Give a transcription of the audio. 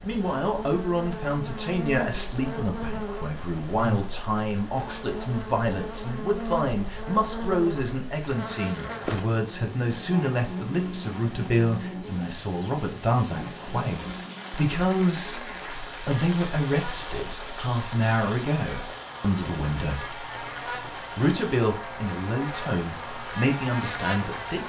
Meanwhile, Oberon found Titania asleep on a bank where grew wild thyme, oxlet and violets and woodbine, musk roses and eglantine. The words had no sooner left the lips of Rouletabille than they saw Robert Darzac quail. Because they were arrested half an hour ago under the window. Rouletabille, in a low tone, made me understand that this